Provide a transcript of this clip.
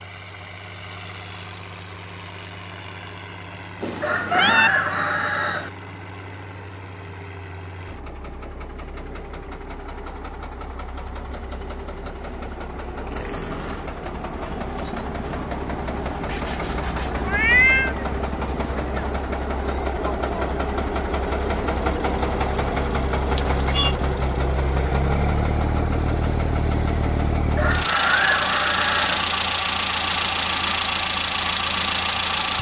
(no speech)